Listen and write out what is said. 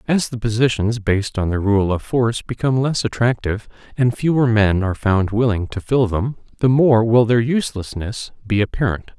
As the positions based on the rule of force become less attractive and fewer men are found willing to fill them, the more will their uselessness be apparent.